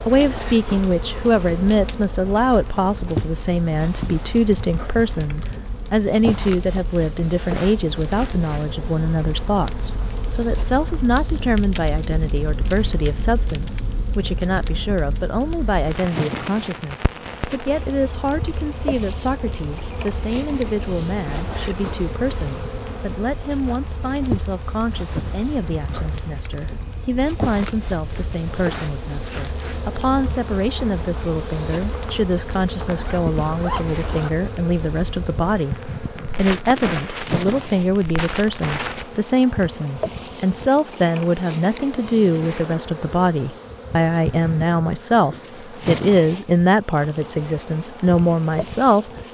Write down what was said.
A way of speaking which whoever admits must allow it possible for the same man to be two distinct persons, as any two that have lived in different ages without the knowledge of one another's thoughts. So that self is not determined by identity or diversity of substance, which it cannot be sure of, but only by identity of consciousness. But yet it is hard to conceive that Socrates, the same individual man, should be two persons. But let him once find himself conscious of any of the actions of Nestor, he then finds himself the same person with Nestor. Upon separation of this little finger, should this consciousness go along with the little finger and leave the rest of the body, it is evident the little finger would be the person, the same person, and self then would have nothing to do with the rest of the body. I am now myself. It is, in that part of its existence, no more myself